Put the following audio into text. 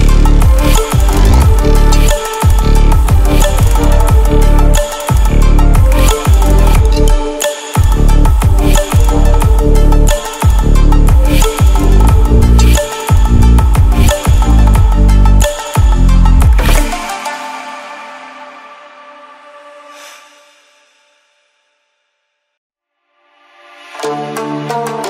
(no speech)